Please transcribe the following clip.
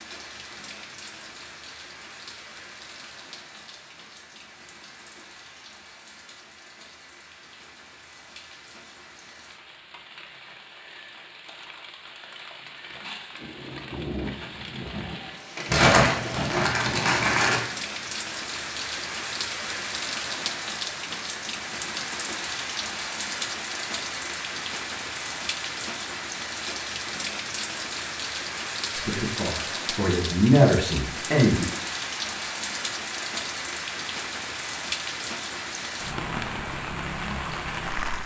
Skip it to pause, for it has never seen any people.